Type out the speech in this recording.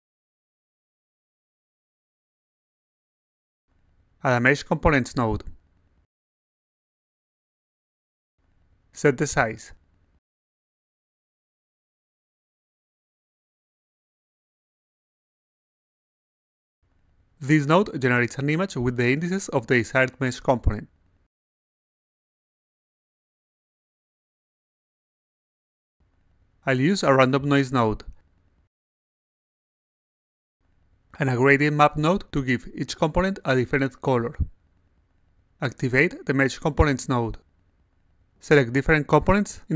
Add a Mesh Components node. Set the size. This node generates an image with the indices of the desired mesh component. I'll use a random noise node and a gradient map node to give each component a different color. Activate the Mesh Components node. Select different components in